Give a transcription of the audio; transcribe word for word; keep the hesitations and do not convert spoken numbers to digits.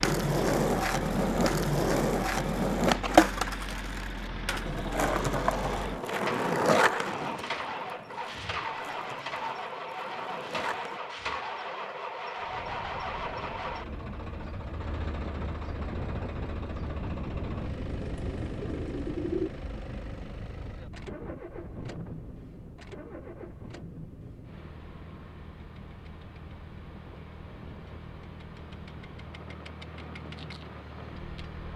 (no speech)